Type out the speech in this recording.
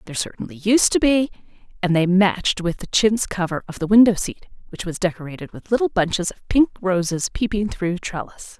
There certainly used to be, and they matched with the chintz cover of the window seat, which was decorated with little bunches of pink roses peeping through trellis.